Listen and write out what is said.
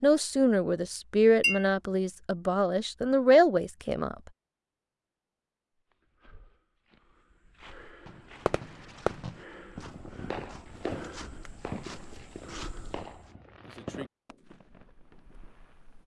No sooner were the spirit monopolies abolished than the railways came up.